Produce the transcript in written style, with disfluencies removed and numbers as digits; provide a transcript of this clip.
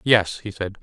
"Yes," he said.